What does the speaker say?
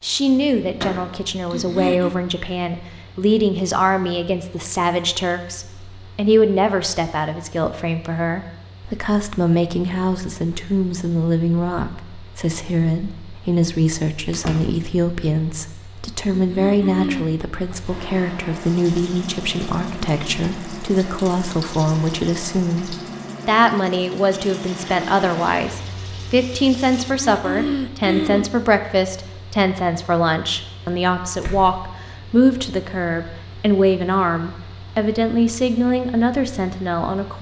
She knew that General Kitchener was away over in Japan, leading his army against the savage Turks, and he would never step out of his gilt frame for her. "The custom of making houses and tombs in the living rock," says Heron in his researches on the Ethiopians, "determined very naturally the principal character of the Nubian Egyptian architecture to the colossal form which it assumed." That money was to have been spent otherwise. 15 cents for supper, 10 cents for breakfast, 10 cents for lunch. On the opposite walk, move to the curb and wave an arm, evidently signaling another sentinel on a